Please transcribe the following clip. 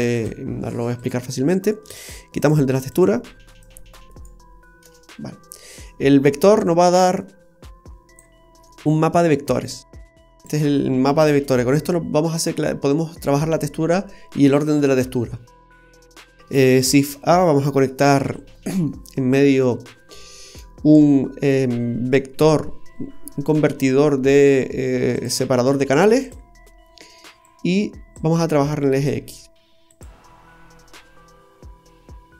lo voy a explicar fácilmente. Quitamos el de las texturas. Vale. El vector nos va a dar un mapa de vectores. Este es el mapa de vectores. Con esto podemos trabajar la textura y el orden de la textura. Shift A, vamos a conectar en medio un vector, un convertidor de separador de canales, y vamos a trabajar en el eje X.